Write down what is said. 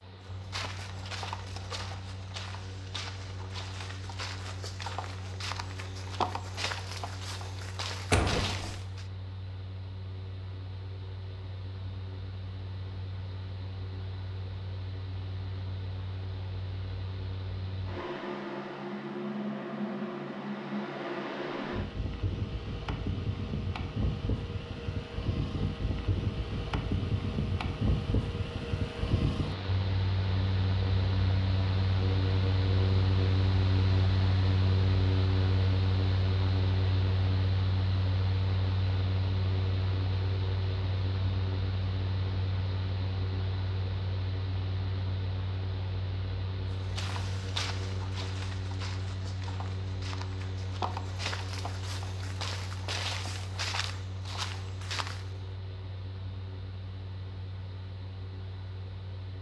(no speech)